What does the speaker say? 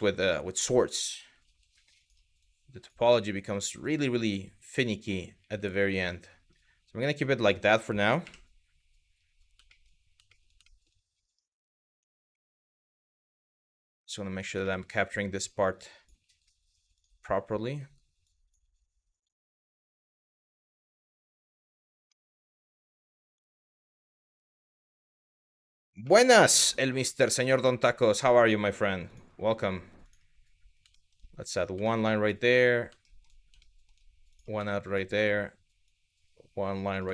with sorts. The topology becomes really, really finicky at the very end. So I'm going to keep it like that for now. Just want to make sure that I'm capturing this part properly. Buenas, el Mr. Señor Don Tacos. How are you, my friend? Welcome. Let's add one line right there. One out right there. One line right